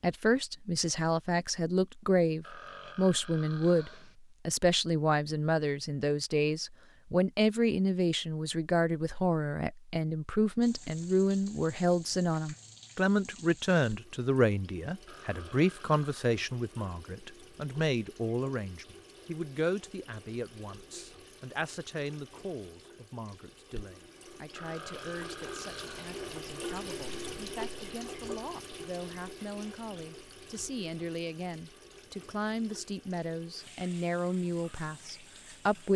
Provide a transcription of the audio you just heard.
At first, Mrs. Halifax had looked grave. Most women would, especially wives and mothers in those days, when every innovation was regarded with horror and improvement and ruin were held synonymous. Clement returned to the Reindeer, had a brief conversation with Margaret, and made all arrangements. He would go to the Abbey at once and ascertain the cause of Margaret's delay. I tried to urge that such an act was improbable, in fact against the law, though half melancholy, to see Enderley again, to climb the steep meadows and narrow mule paths, up which